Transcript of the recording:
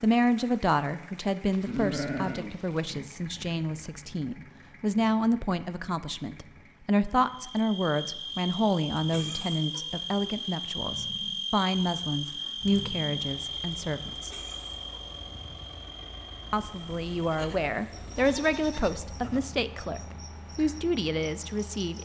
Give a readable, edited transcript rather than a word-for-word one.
The marriage of a daughter, which had been the first object of her wishes since Jane was 16, was now on the point of accomplishment, and her thoughts and her words ran wholly on those attendants of elegant nuptials, fine muslins, new carriages, and servants. Possibly you are aware there is a regular post of mistake clerk, whose duty it is to receive